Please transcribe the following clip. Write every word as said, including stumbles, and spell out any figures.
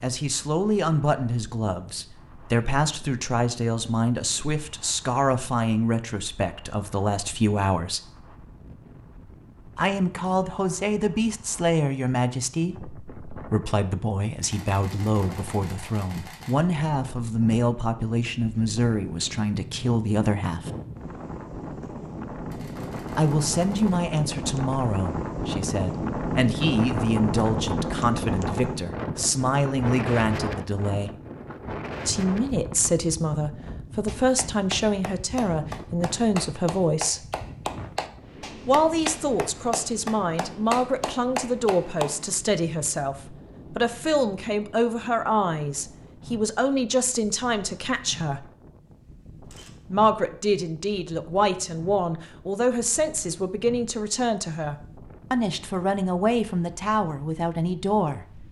As he slowly unbuttoned his gloves, there passed through Trysdale's mind a swift, scarifying retrospect of the last few hours. "I am called Jose the Beast Slayer, Your Majesty," replied the boy as he bowed low before the throne. One half of the male population of Missouri was trying to kill the other half. "I will send you my answer tomorrow," she said. And he, the indulgent, confident victor, smilingly granted the delay. Ten minutes, said his mother, for the first time showing her terror in the tones of her voice. While these thoughts crossed his mind, Margaret clung to the doorpost to steady herself, but a film came over her eyes. He was only just in time to catch her. Margaret did indeed look white and wan, although her senses were beginning to return to her. "Punished for running away from the tower without any door,"